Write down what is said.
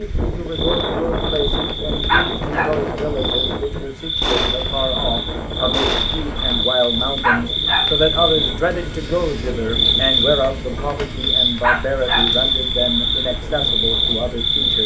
It was all places and villages which were situated afar off amid steep and wild mountains, so that others dreaded to go thither, and whereof the poverty and barbarity rendered them inaccessible to other creatures.